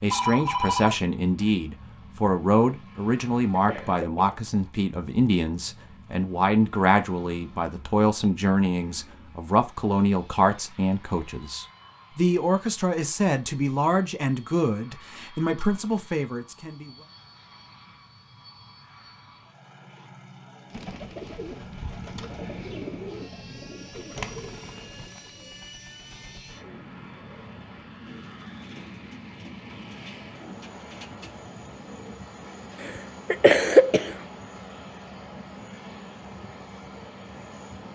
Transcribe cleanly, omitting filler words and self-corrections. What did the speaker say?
A strange procession indeed, for a road originally marked by the moccasined feet of Indians, and widened gradually by the toilsome journeyings of rough colonial carts and coaches. The orchestra is said to be large and good, and my principal favorites can be...